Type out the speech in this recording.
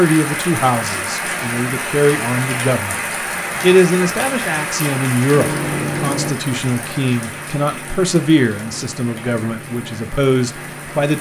of the two houses in order to carry on the government. It is an established axiom in Europe that a constitutional king cannot persevere in a system of government which is opposed by the